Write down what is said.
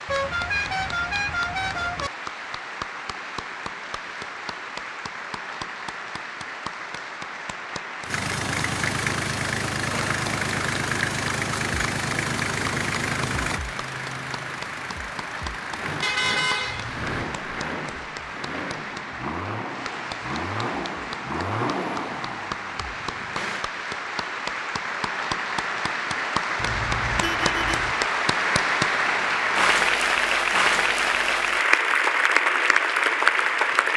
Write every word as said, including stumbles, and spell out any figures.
(no speech)